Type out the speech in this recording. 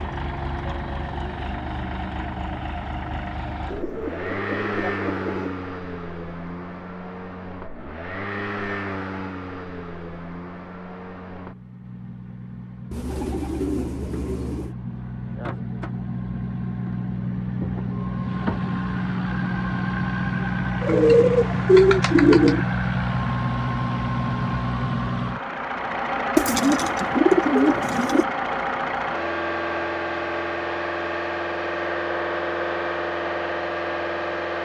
(no speech)